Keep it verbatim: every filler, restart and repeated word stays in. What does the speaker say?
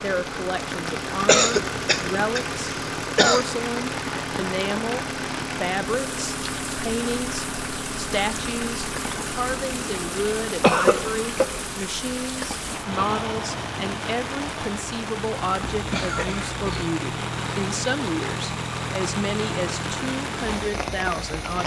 There are collections of armor, relics, porcelain, enamel, fabrics, paintings, statues, carvings in wood and ivory, machines, models, and every conceivable object of use or beauty. In some years, as many as two hundred thousand objects